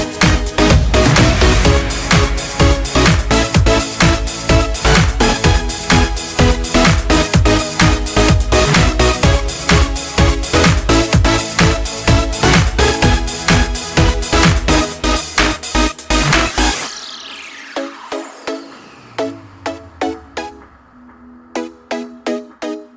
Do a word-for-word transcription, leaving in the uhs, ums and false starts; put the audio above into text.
(no speech)